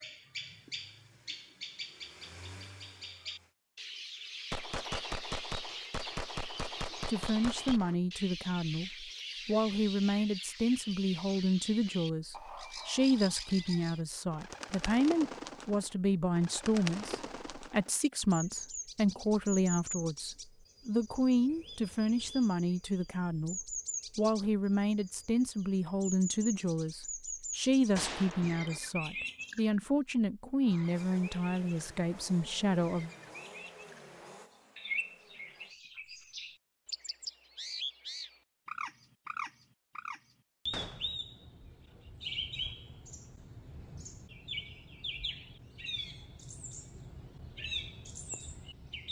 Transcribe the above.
To furnish the money to the cardinal, while he remained ostensibly holden to the jewellers, she thus keeping out of sight. The payment was to be by instalments, at 6 months and quarterly afterwards. The Queen, to furnish the money to the cardinal, while he remained ostensibly holden to the jewellers, she thus keeping out of sight. The unfortunate Queen never entirely escaped some shadow of